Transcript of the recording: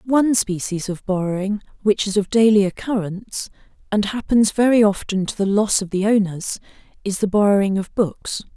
One species of borrowing, which is of daily occurrence, and happens very often to the loss of the owners, is the borrowing of books.